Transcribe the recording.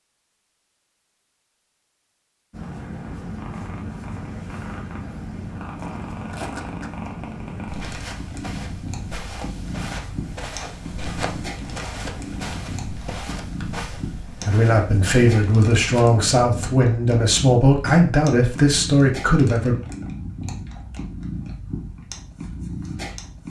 Had we not been favored with a strong south wind and a small boat, I doubt if this story could have ever...